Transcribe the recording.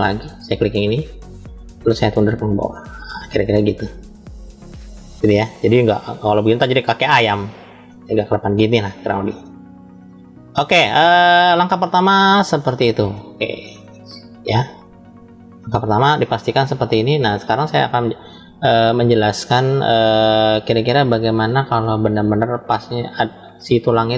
lagi, saya klik yang ini, terus saya tunder ke bawah, kira-kira gitu ya. Jadi nggak, kalau begini jadi kakek ayam, agak kelepan gini lah kurang lebih. Oke, langkah pertama seperti itu. Oke, ya. Langkah pertama dipastikan seperti ini. Nah, sekarang saya akan menjelaskan kira-kira bagaimana kalau benar-benar pasnya si tulangnya